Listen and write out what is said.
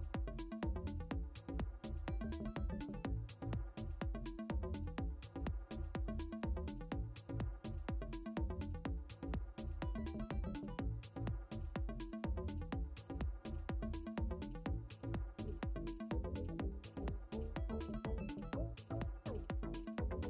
(no speech)